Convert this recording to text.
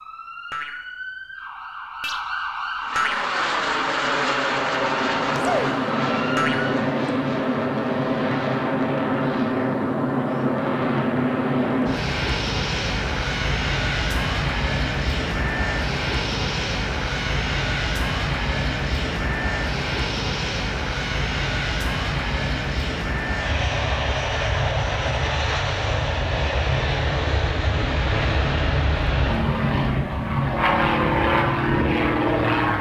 (no speech)